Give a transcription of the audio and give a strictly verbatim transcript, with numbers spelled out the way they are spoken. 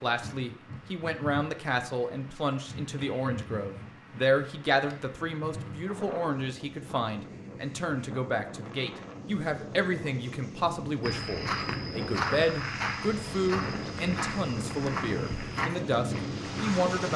Lastly, he went round the castle and plunged into the orange grove. There he gathered the three most beautiful oranges he could find and turned to go back to the gate. You have everything you can possibly wish for. A good bed, good food, and tons full of beer. In the dusk, he wandered about